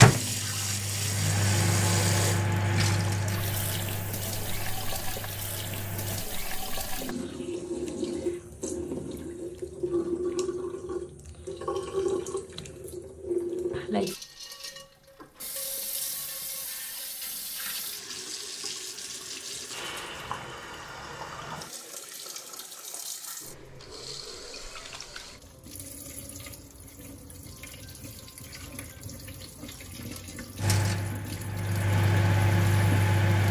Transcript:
like